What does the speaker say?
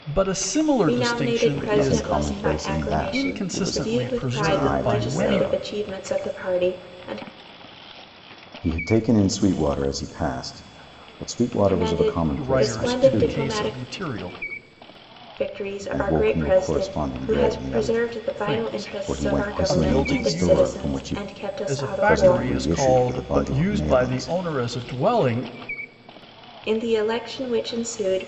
But a similar distinction is inconsistently preserved by many achievements of the party. He had taken in Sweetwater as he passed, but Sweetwater was of a commonplace material. Victories of our great president, who has preserved the vital interests of our government and its citizens, and kept us out of war. As a factory is called, but used by the owner as a dwelling. In the election which ensued,